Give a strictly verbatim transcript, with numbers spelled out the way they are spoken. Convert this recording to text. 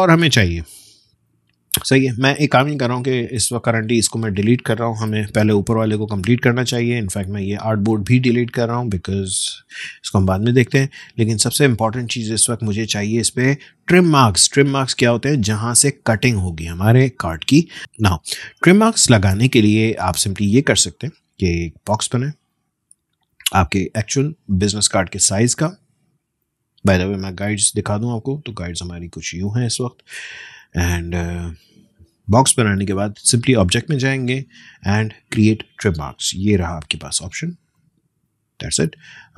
और हमें चाहिए। सही है, मैं एक काम नहीं कर रहा हूँ कि इस वक्त करंटली इसको मैं डिलीट कर रहा हूँ, हमें पहले ऊपर वाले को कंप्लीट करना चाहिए। इनफैक्ट मैं ये आर्ट बोर्ड भी डिलीट कर रहा हूँ बिकॉज इसको हम बाद में देखते हैं। लेकिन सबसे इंपॉर्टेंट चीज़ इस वक्त मुझे चाहिए इस पर ट्रिम मार्क्स। ट्रिम मार्क्स क्या होते हैं? जहाँ से कटिंग होगी हमारे कार्ड की। ना ट्रिम मार्क्स लगाने के लिए आप सिंपली ये कर सकते हैं कि एक बॉक्स बनाएं आपके एक्चुअल बिजनेस कार्ड के साइज़ का। बाय द वे मैं गाइड्स दिखा दूँ आपको, तो गाइड्स हमारी कुछ यूँ हैं इस वक्त। एंड बॉक्स uh, बनाने के बाद सिंपली ऑब्जेक्ट में जाएंगे एंड क्रिएट ट्रिम मार्क्स। ये रहा आपके पास ऑप्शन, दैट्स इट।